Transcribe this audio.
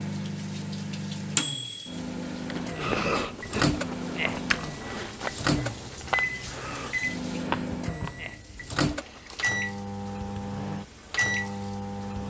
(no speech)